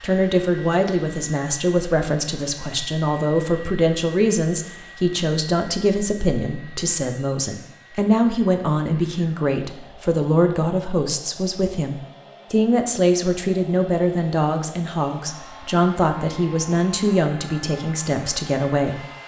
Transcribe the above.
Turner differed widely with his master with reference to this question, although, for prudential reasons, he chose not to give his opinion to said Mosen. And now he went on and became great, for the Lord God of hosts was with him. Seeing that slaves were treated no better than dogs and hogs, John thought that he was none too young to be taking steps to get away.